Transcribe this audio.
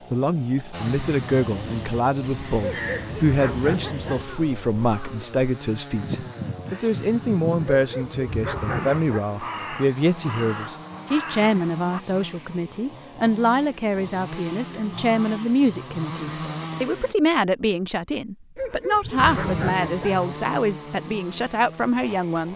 The long youth emitted a gurgle and collided with Bull, who had wrenched himself free from Mike and staggered to his feet. If there is anything more embarrassing to a guest than a family row, we have yet to hear of it. He's chairman of our social committee, and Lila Carey's our pianist and chairman of the music committee. They were pretty mad at being shut in, but not half as mad as the old sow is at being shut out from her young ones.